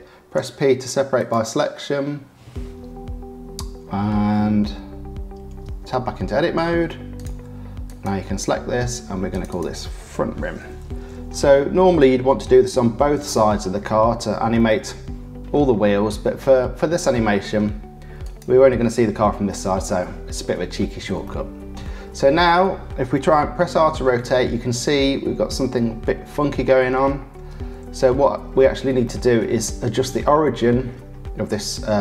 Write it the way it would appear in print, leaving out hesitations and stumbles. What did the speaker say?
Press P to separate by selection and tab back into edit mode. Now you can select this and we're going to call this front rim. So normally you'd want to do this on both sides of the car to animate all the wheels, but for this animation we're only going to see the car from this side, so it's a bit of a cheeky shortcut. So now if we try and press R to rotate, you can see we've got something a bit funky going on. So what we actually need to do is adjust the origin of this